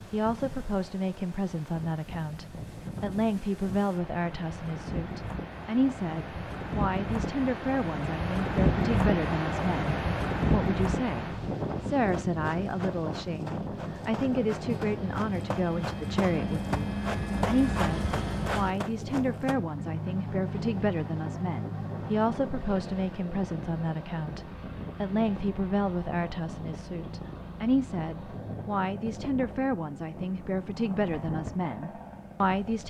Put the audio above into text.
He also proposed to make him presents on that account. At length he prevailed with Aretas in his suit, and he said, "Why, these tender fair ones, I think, bear fatigue better than us men. What would you say?" "Sir," said I, a little ashamed, "I think it is too great an honor to go into the chariot with you." And he said, "Why, these tender fair ones, I think, bear fatigue better than us men." He also proposed to make him presents on that account. At length he prevailed with Aretas in his suit, and he said, "Why, these tender fair ones, I think, bear fatigue better than us men." "Why, these